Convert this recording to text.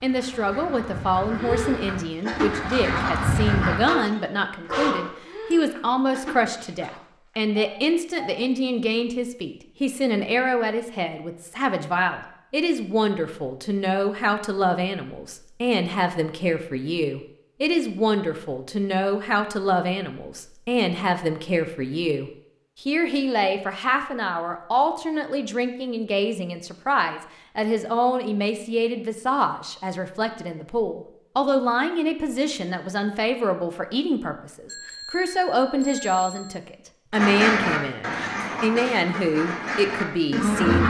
In the struggle with the fallen horse and Indian, which Dick had seen begun but not concluded, he was almost crushed to death. And the instant the Indian gained his feet, he sent an arrow at his head with savage violence. It is wonderful to know how to love animals and have them care for you. It is wonderful to know how to love animals and have them care for you. Here he lay for half an hour, alternately drinking and gazing in surprise at his own emaciated visage as reflected in the pool. Although lying in a position that was unfavorable for eating purposes, Crusoe opened his jaws and took it. A man came in, a man who, it could be seen